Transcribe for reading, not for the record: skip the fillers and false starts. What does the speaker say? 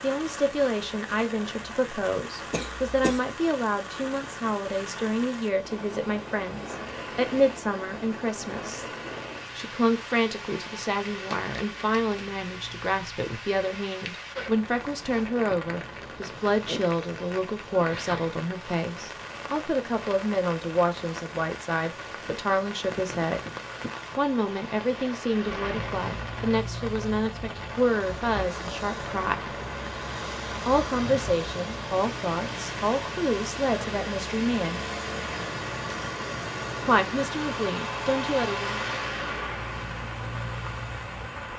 The only stipulation I ventured to propose was that I might be allowed 2 months' holidays during the year to visit my friends, at midsummer and Christmas. She clung frantically to the sagging wire and finally managed to grasp it with the other hand. When Freckles turned her over, his blood chilled as a look of horror settled on her face. "I'll put a couple of men on to watch him," said Whiteside, but Tarling shook his head. One moment everything seemed devoid of life, the next there was an unexpected whir, buzz, and sharp cry. All conversation, all thoughts, all clues led to that mystery man. "Why, Mr. McLean, don't you let it in?"